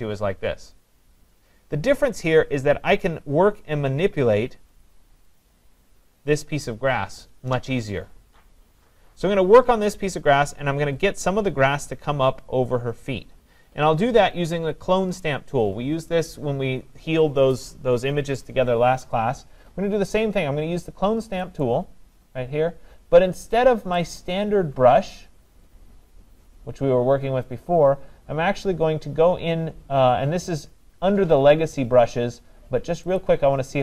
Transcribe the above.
to is like this. The difference here is that I can work and manipulate this piece of grass much easier. So I'm going to work on this piece of grass, and I'm going to get some of the grass to come up over her feet. And I'll do that using the clone stamp tool. We used this when we healed those images together last class. I'm going to do the same thing. I'm going to use the clone stamp tool right here. But instead of my standard brush, which we were working with before, I'm actually going to go in, and this is under the legacy brushes, but just real quick I want to see